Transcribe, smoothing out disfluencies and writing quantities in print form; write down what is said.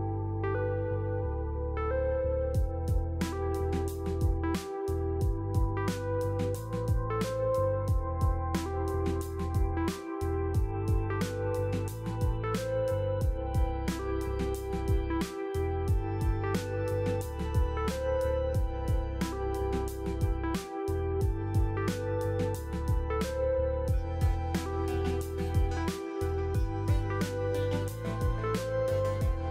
(no speech)